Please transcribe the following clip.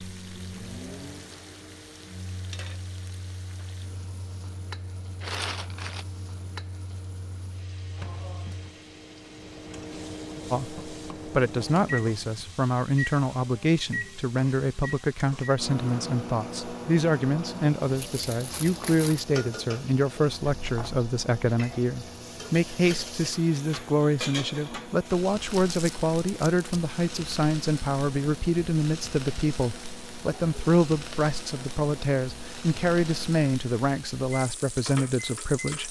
But it does not release us from our internal obligation to render a public account of our sentiments and thoughts. These arguments, and others besides, you clearly stated, sir, in your first lectures of this academic year. Make haste to seize this glorious initiative. Let the watchwords of equality uttered from the heights of science and power be repeated in the midst of the people. Let them thrill the breasts of the proletaires, and carry dismay into the ranks of the last representatives of privilege.